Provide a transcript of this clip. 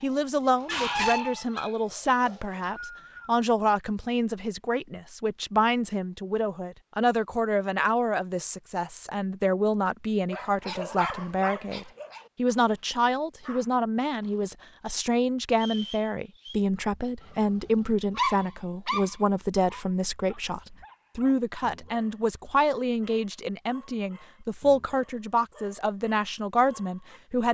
He lives alone, which renders him a little sad perhaps. Enjolras complains of his greatness, which binds him to widowhood. Another quarter of an hour of this success, and there will not be any cartridges left in the barricade. He was not a child, he was not a man, he was a strange gamin fairy. The intrepid and imprudent Fannicot was one of the dead from this grape shot, through the cut, and was quietly engaged in emptying the full cartridge boxes of the National Guardsmen, who had